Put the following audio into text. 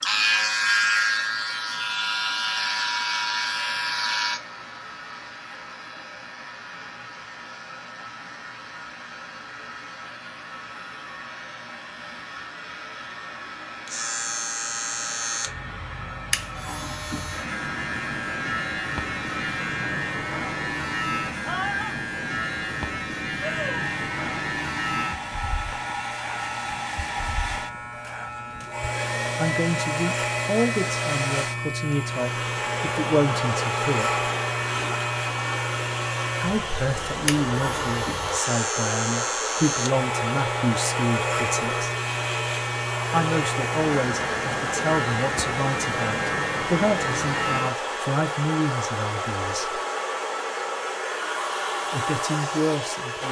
I'm going to reap all the tenure cutting it off if it won't interfere. How perfectly lovely, sighed Diana, who belonged to Matthew's school of critics. I mostly always have to tell them what to write about, for that doesn't have 5 millions of ideas. I'm getting worse and worse.